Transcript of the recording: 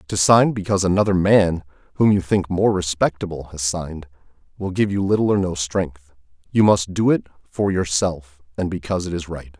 To sign because another man, whom you think more respectable, has signed, will give you little or no strength. You must do it for yourself and because it is right.